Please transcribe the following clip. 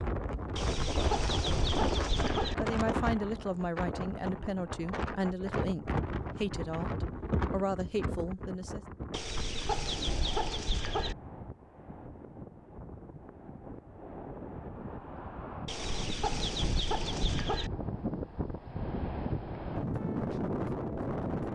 But they might find a little of my writing, and a pen or two, and a little ink. Hated art, or rather hateful the necessity.